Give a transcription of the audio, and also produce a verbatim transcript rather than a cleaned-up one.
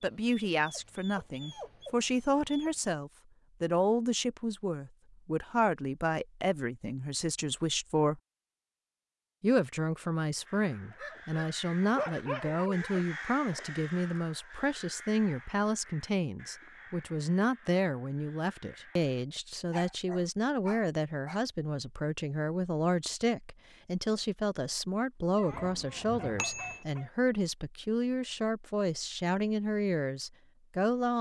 But Beauty asked for nothing, for she thought in herself that all the ship was worth would hardly buy everything her sisters wished for. "You have drunk from my spring, and I shall not let you go until you promise to give me the most precious thing your palace contains, which was not there when you left it." Aged, so that she was not aware that her husband was approaching her with a large stick, until she felt a smart blow across her shoulders and heard his peculiar sharp voice shouting in her ears, "Go long."